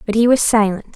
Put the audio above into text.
but he was silent.